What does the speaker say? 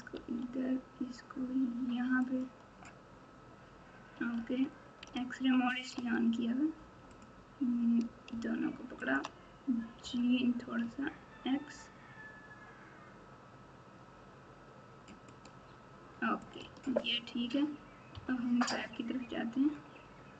इधर इसको यहाँ पे ओके एक्सरे मोड इसलिए ऑन किया हुआ, दोनों को पकड़ा, जी थोड़ा सा एक्स ओके ये ठीक है। अब हम बैक की तरफ जाते हैं।